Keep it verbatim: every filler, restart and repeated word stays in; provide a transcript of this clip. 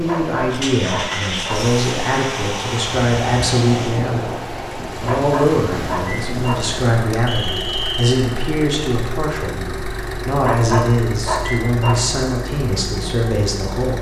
The idea and flows adequate to describe absolute reality. All lower ideas only describe reality as it appears to a partial, not as it is to one who simultaneously surveys the whole.